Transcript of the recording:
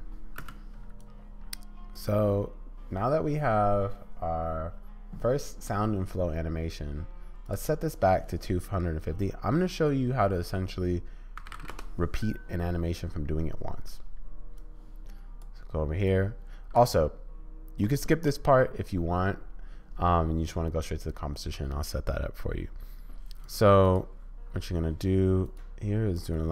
So now that we have our first sound and flow animation, let's set this back to 250. I'm going to show you how to essentially repeat an animation from doing it once. So go over here. Also, you can skip this part if you want, and you just want to go straight to the composition. I'll set that up for you. So what you're going to do here is doing a